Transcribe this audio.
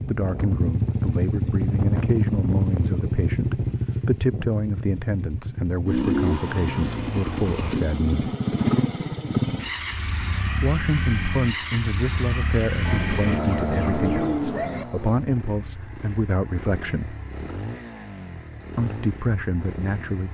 The darkened room, the labored breathing and occasional moanings of the patient, the tiptoeing of the attendants and their whispered consultations were full of sad music. Washington plunged into this love affair as he plunged into everything else, upon impulse and without reflection. Out of depression that naturally